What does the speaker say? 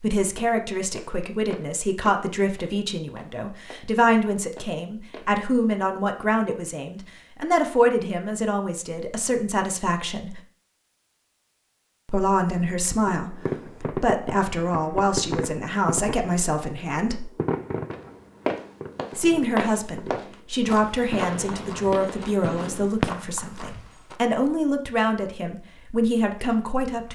With his characteristic quick-wittedness, he caught the drift of each innuendo, divined whence it came, at whom and on what ground it was aimed, and that afforded him, as it always did, a certain satisfaction. Rolande and her smile. But, after all, while she was in the house, I kept myself in hand. Seeing her husband, she dropped her hands into the drawer of the bureau as though looking for something, and only looked round at him when he had come quite up to